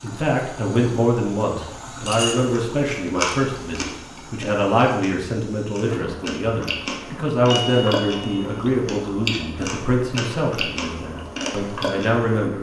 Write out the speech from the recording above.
In fact, I went more than once, but I remember especially my first visit, which had a livelier sentimental interest than the others, because I was then under the agreeable delusion that the prince himself had been there. I now remember